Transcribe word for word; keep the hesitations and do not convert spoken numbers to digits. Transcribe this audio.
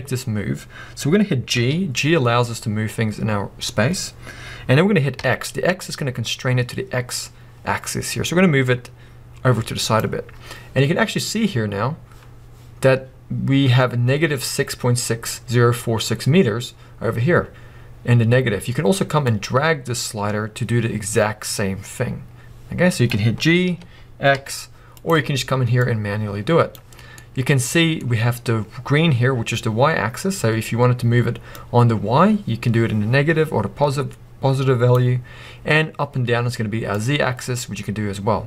this move. So we're going to hit G. G allows us to move things in our space. And then we're going to hit X. The X is going to constrain it to the X axis here. So we're going to move it over to the side a bit. And you can actually see here now that we have a negative six point six zero four six meters over here in the negative. You can also come and drag this slider to do the exact same thing. Okay, so you can hit G, X, or you can just come in here and manually do it. You can see we have the green here, which is the Y axis. So if you wanted to move it on the Y, you can do it in the negative or the positive positive value, and up and down is going to be our Z axis, which you can do as well.